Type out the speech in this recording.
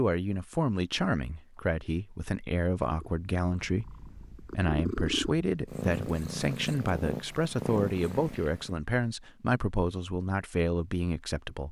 "You are uniformly charming," cried he, with an air of awkward gallantry, "and I am persuaded that when sanctioned by the express authority of both your excellent parents, my proposals will not fail of being acceptable.